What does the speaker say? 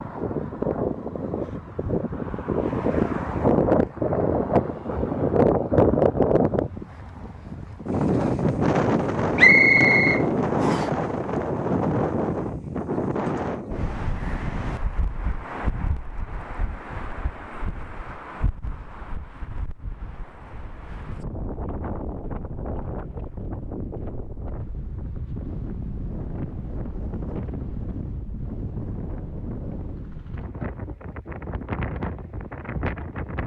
(no speech)